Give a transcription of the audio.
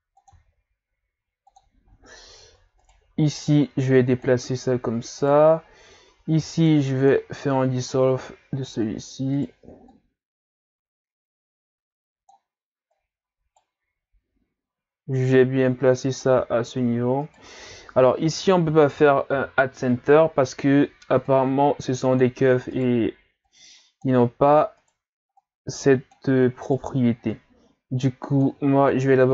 Ici, je vais déplacer ça comme ça. Ici, je vais faire un dissolve de celui-ci. Je vais bien placer ça à ce niveau. Alors ici, on ne peut pas faire un add center parce que apparemment, ce sont des curves et ils n'ont pas cette propriété. Du coup, moi, je vais d'abord